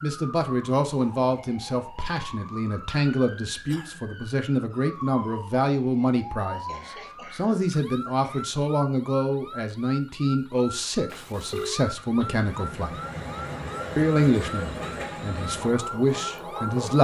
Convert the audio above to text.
Mr. Butteridge also involved himself passionately in a tangle of disputes for the possession of a great number of valuable money prizes. Some of these had been offered so long ago as 1906 for successful mechanical flight. Real Englishman, and his first wish and his last.